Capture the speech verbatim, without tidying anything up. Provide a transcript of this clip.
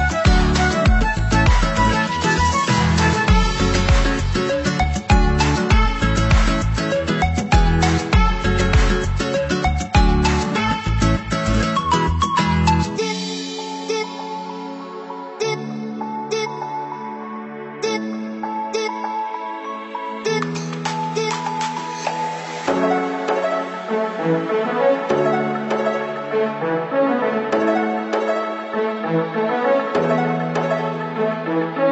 (no speech)